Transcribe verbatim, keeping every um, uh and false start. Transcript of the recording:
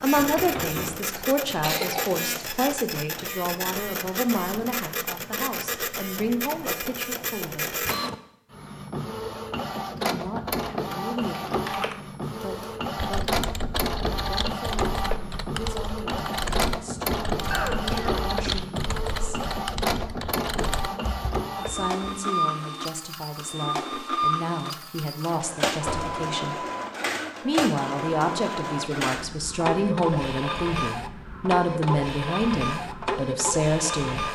Among other things, this poor child was forced twice a day to draw water above a mile and a half off the house and bring home a pitcher full of it. Not because really of it, but, but, his only The silence alone had justified his love, and now he had lost that justification. Meanwhile, the object of these remarks was striding homeward and thinking, not of the men behind him, but of Sarah Stewart.